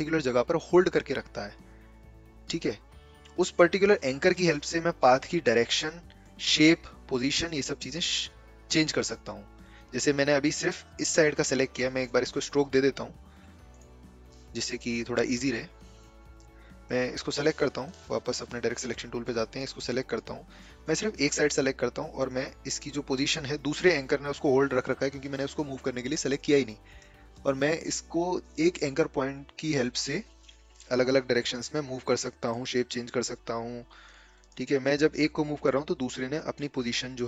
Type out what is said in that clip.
Particular जगह पर hold करके रखता है, ठीक है। उस पर्टिकुलर एंकर की हेल्प से मैं पाथ की डायरेक्शन, शेप, पोजीशन, ये सब चीजें चेंज कर सकता हूँ। जैसे मैंने अभी सिर्फ इस साइड का सेलेक्ट किया, मैं एक बार इसको स्ट्रोक दे देता हूँ जिससे कि थोड़ा इजी रहे। मैं इसको सेलेक्ट करता हूँ, वापस अपने डायरेक्ट सिलेक्शन टूल पे जाते हैं, इसको सेलेक्ट करता हूँ, मैं सिर्फ एक साइड सेलेक्ट करता हूँ और मैं इसकी जो पोजीशन है, दूसरे एंकर ने उसको होल्ड रख रखा है क्योंकि मैंने उसको मूव करने के लिए सेलेक्ट किया ही नहीं, और मैं इसको एक एंकर पॉइंट की हेल्प से अलग अलग डायरेक्शंस में मूव कर सकता हूँ, शेप चेंज कर सकता हूँ, ठीक है। मैं जब एक को मूव कर रहा हूँ तो दूसरे ने अपनी पोजीशन जो